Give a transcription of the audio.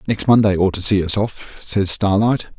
Next Monday ought to see us off, says Starlight.